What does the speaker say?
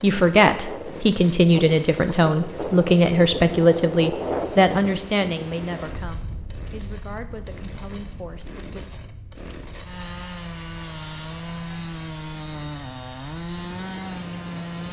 You forget, he continued in a different tone, looking at her speculatively, that understanding may never come. His regard was a compelling force